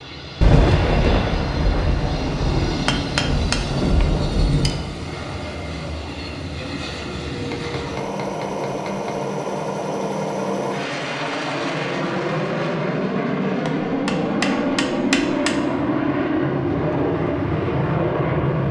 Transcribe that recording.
(no speech)